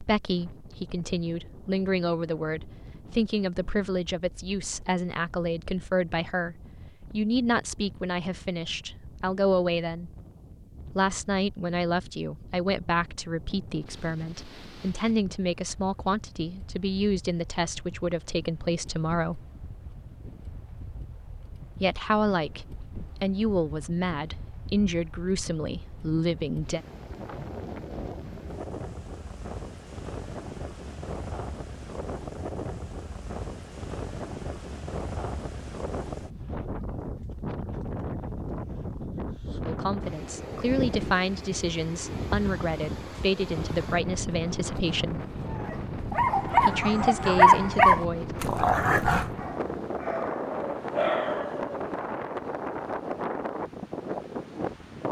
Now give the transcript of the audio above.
Becky, he continued, lingering over the word, thinking of the privilege of its use as an accolade conferred by her. You need not speak when I have finished. I'll go away then. Last night, when I left you, I went back to repeat the experiment, intending to make a small quantity to be used in the test which would have taken place tomorrow. Yet how alike. And Ewell was mad, injured gruesomely, living dead. Confidence, clearly defined decisions, unregretted, faded into the brightness of anticipation. He trained his gaze into the void.